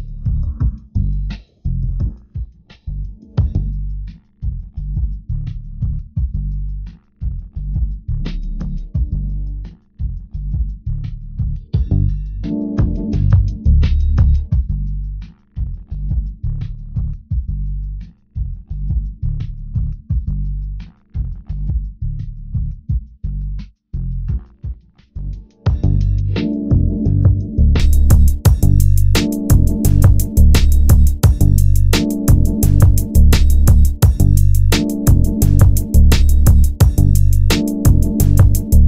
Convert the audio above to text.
(no speech)